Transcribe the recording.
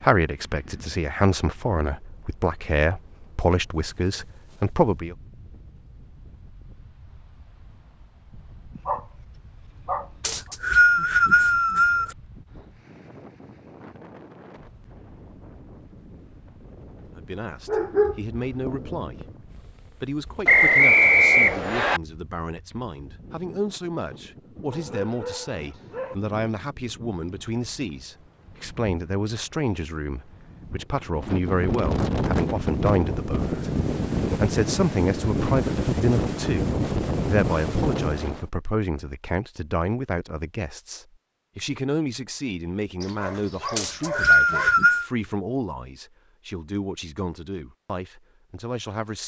Harry had expected to see a handsome foreigner with black hair, polished whiskers, and probably had been asked. He had made no reply, but he was quite quick enough to perceive the workings of the baronet's mind. Having owned so much, what is there more to say than that I am the happiest woman between the seas? Explained that there was a stranger's room, which Pateroff knew very well, having often dined at the boat, and said something as to a private dinner for two, thereby apologizing for proposing to the Count to dine without other guests. If she can only succeed in making a man know the whole truth about it, free from all lies, she'll do what she's gone to do. Life, until I shall have received